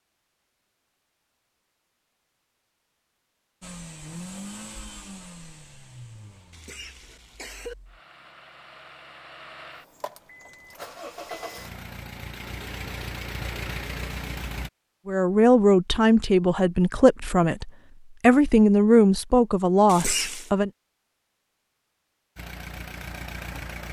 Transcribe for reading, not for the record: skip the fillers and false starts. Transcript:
where a railroad timetable had been clipped from it. Everything in the room spoke of a loss, of an